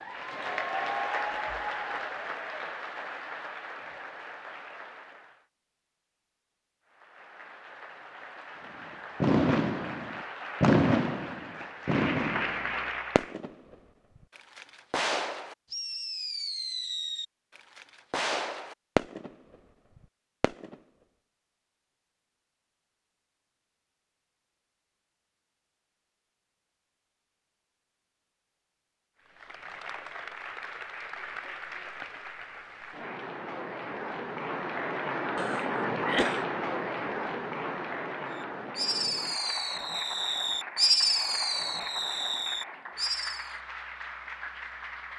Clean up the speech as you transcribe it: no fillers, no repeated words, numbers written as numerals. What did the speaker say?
(no speech)